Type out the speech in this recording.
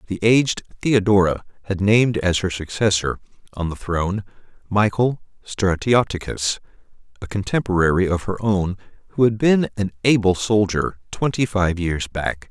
The aged Theodora had named as her successor on the throne Michael Stratioticus, a contemporary of her own who had been an able soldier 25 years back.